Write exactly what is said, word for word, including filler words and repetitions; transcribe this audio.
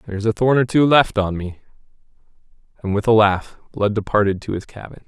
There's a thorn or two left on me." And with a laugh, Blood departed to his cabin.